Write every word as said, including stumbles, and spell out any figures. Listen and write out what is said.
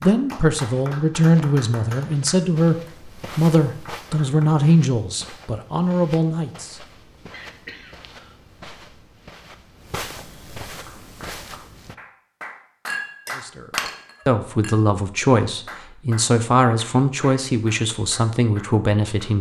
Then Percival returned to his mother and said to her, "Mother, those were not angels, but honorable knights." With the love of choice, insofar as from choice he wishes for something which will benefit him